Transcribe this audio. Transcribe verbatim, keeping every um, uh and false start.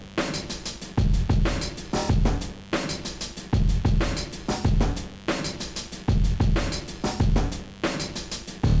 (no speech)